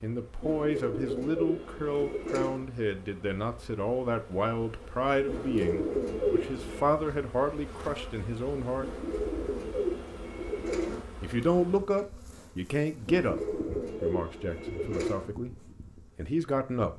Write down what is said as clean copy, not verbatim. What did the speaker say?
In the poise of his little curl-crowned head did there not sit all that wild pride of being, which his father had hardly crushed in his own heart? "If you don't look up, you can't get up," remarks Jackson philosophically. And he's gotten up.